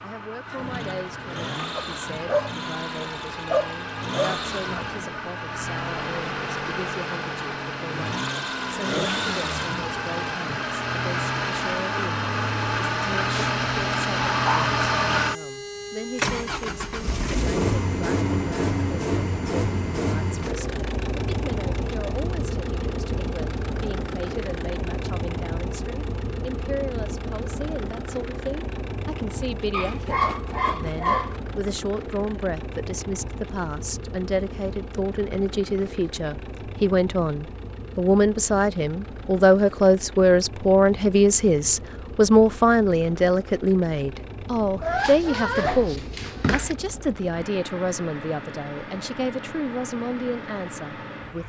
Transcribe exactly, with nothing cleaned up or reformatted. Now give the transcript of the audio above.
I have worked all my days, Claire, he said, revolving a bit annoying, without so much as a pot of sour ale as big as your handkerchief before lunch. Some impudence from those great hands, against the shore of Inn, is the terrible uphill summit we must overcome. Then he saw she had spilled the blanket right and round Claire on the turkey her lights rested. "Big Meadow, you're always taking trips to England, being feted and made much of in Downing Street. Imperialist policy and that sort of thing. I can see Biddy at it." Then, with a short-drawn breath that dismissed the past and dedicated thought and energy to the future, he went on. The woman beside him, although her clothes were as poor and heavy as his, was more finely and delicately made. "Oh, there you have the pull. I suggested the idea to Rosamond the other day, and she gave a true Rosamondian answer, with